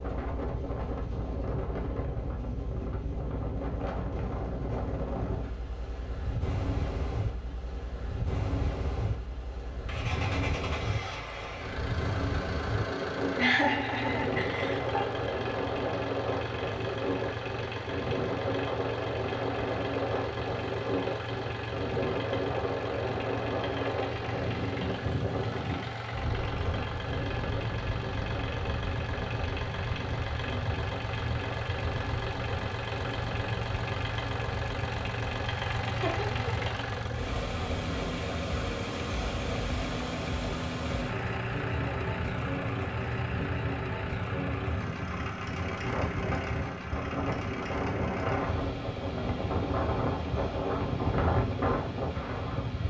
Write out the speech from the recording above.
(no speech)